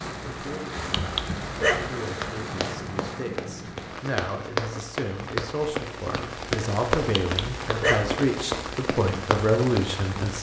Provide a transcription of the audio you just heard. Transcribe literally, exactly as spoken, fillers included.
States. Now, it is assumed a social form is all-pervading and has reached the point of revolution and